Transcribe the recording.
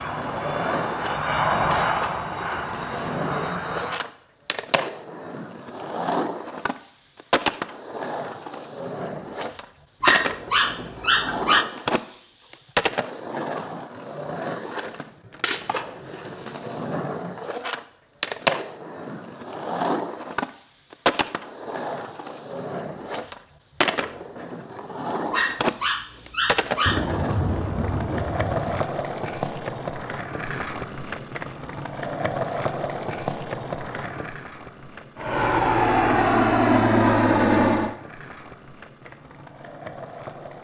(no speech)